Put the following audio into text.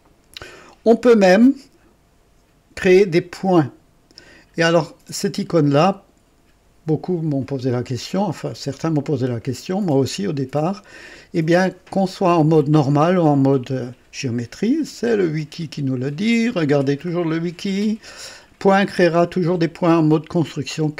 On peut même créer des points. Et alors, cette icône-là, beaucoup m'ont posé la question, enfin certains m'ont posé la question, moi aussi au départ, eh bien qu'on soit en mode normal ou en mode géométrie, c'est le wiki qui nous le dit, regardez toujours le wiki, point créera toujours des points en mode construction